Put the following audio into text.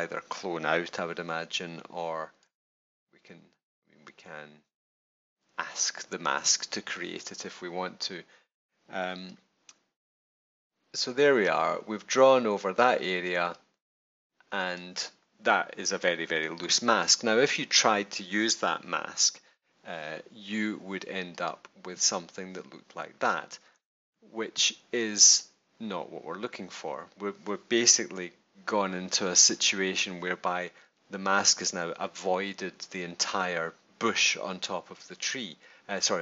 either clone out, I would imagine, or we can ask the mask to create it if we want to. So there we are. We've drawn over that area, and that is a very, very loose mask. Now, if you tried to use that mask, you would end up with something that looked like that, which is not what we're looking for. We're basically gone into a situation whereby the mask has now avoided the entire bush on top of the tree.